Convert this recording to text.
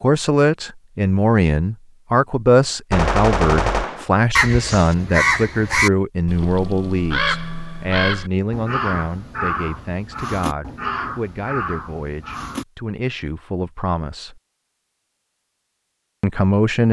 Corselet and Morion, arquebus and halberd flashed in the sun that flickered through innumerable leagues, as, kneeling on the ground, they gave thanks to God, who had guided their voyage to an issue full of promise. Commotion